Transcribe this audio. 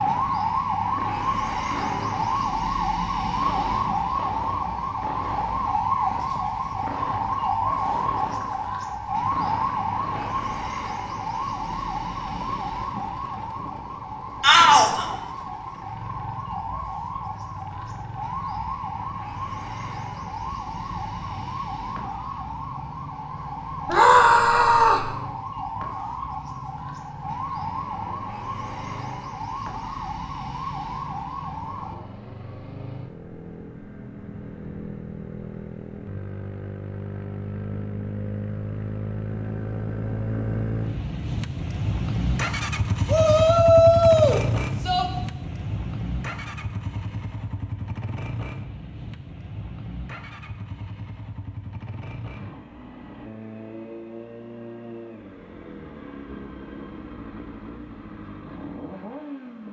(no speech)